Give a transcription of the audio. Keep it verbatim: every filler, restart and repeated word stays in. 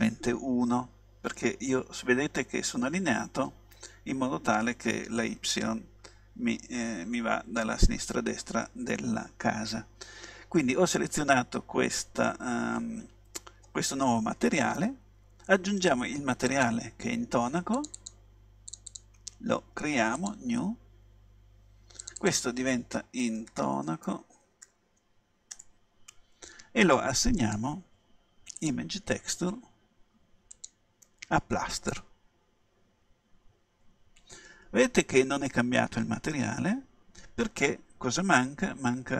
uno, perché io vedete che sono allineato in modo tale che la y mi, eh, mi va dalla sinistra a destra della casa. Quindi ho selezionato questa, um, questo nuovo materiale, aggiungiamo il materiale che è intonaco, lo creiamo, new, questo diventa intonaco e lo assegniamo image texture a plaster. Vedete che non è cambiato il materiale, perché cosa manca? Manca